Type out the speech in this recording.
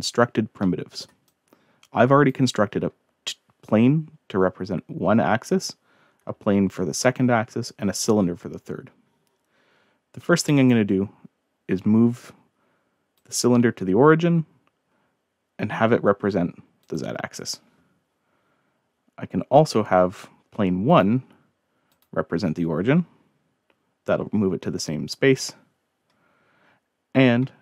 Constructed primitives. I've already constructed a plane to represent one axis, a plane for the second axis, and a cylinder for the third. The first thing I'm going to do is move the cylinder to the origin and have it represent the z-axis. I can also have plane 1 represent the origin. That'll move it to the same space. And